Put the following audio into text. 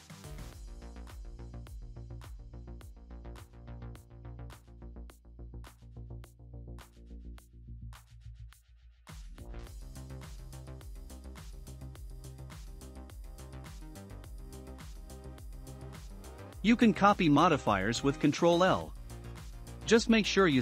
You can copy modifiers with Ctrl-L. Just make sure you